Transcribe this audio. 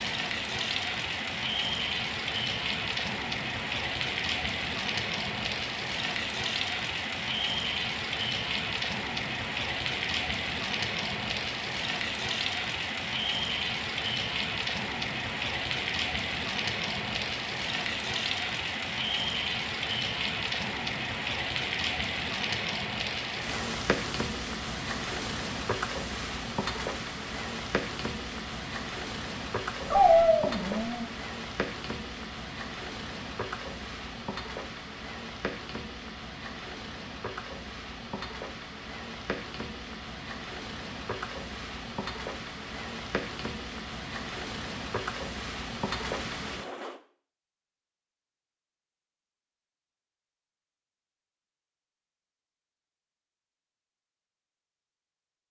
(no speech)